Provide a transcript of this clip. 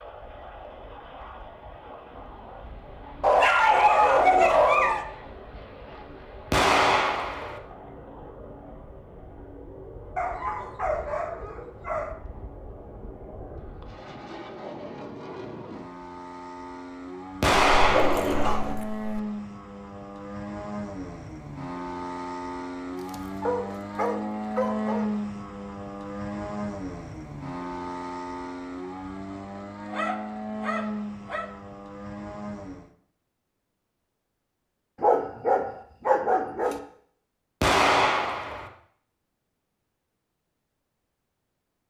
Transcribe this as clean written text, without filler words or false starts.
(no speech)